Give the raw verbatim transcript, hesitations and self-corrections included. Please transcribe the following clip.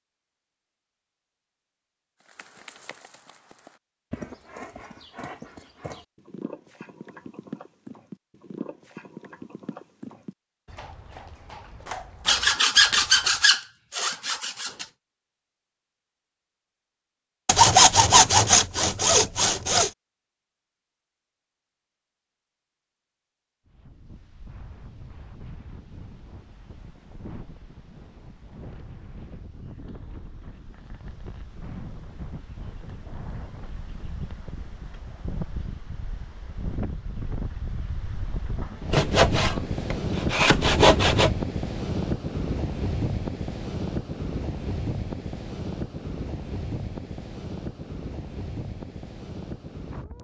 (no speech)